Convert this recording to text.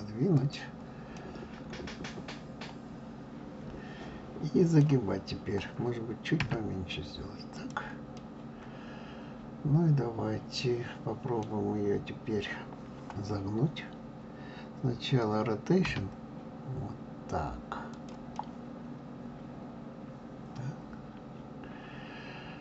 Двинуть. И загибать теперь. Может быть, чуть поменьше сделать. Так. Ну и давайте попробуем ее теперь загнуть. Сначала rotation. Вот так.